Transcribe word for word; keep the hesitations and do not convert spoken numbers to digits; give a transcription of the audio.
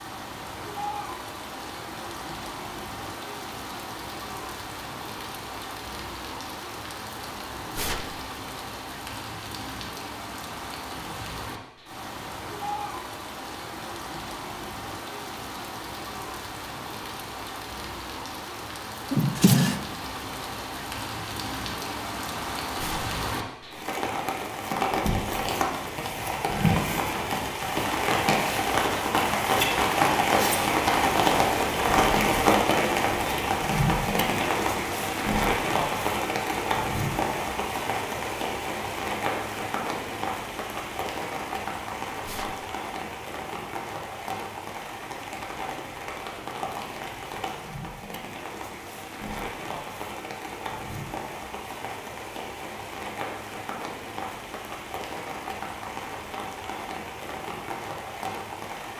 (no speech)